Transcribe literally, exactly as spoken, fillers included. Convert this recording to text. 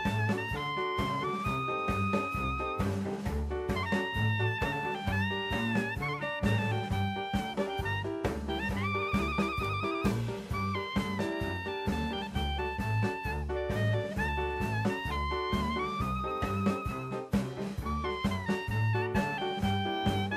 (no speech)